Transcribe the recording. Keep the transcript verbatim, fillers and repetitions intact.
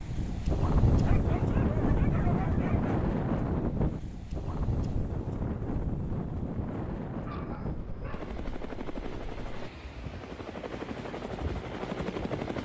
(no speech)